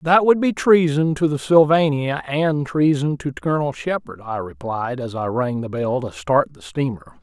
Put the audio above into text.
"That would be treason to the Sylvania and treason to Colonel Shepard," I replied as I rang the bell to start the steamer.